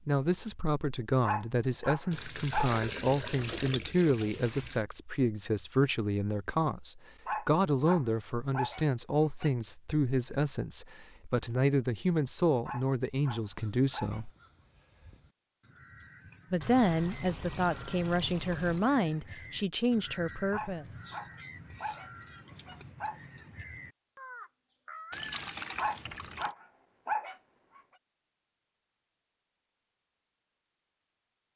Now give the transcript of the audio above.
Now this is proper to God, that his essence comprise all things immaterially as effects pre-exist virtually in their cause. God alone therefore understands all things through his essence, but neither the human soul nor the angels can do so. But then, as the thoughts came rushing to her mind, she changed her purpose.